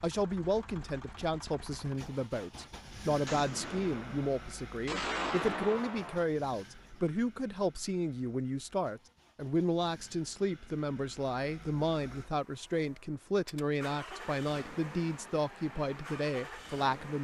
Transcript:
I shall be well content if chance helps us into the boat. Not a bad scheme, you Molpus agree, if it could only be carried out, but who could help seeing you when you start? And when relaxed in sleep the members lie, the mind without restraint can flit and reenact by night the deeds that occupied the day, for lack of a